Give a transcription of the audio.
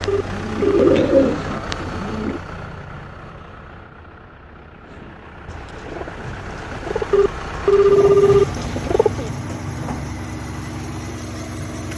(no speech)